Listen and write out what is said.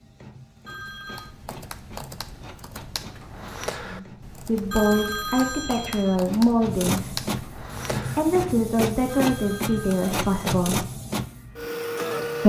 with bold architectural moldings and the subtle decorative details possible.